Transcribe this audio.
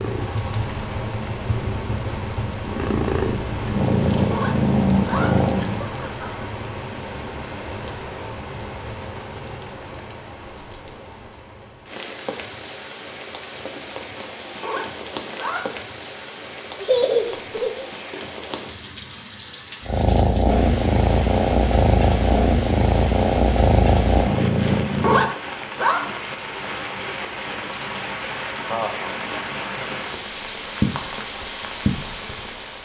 Oh.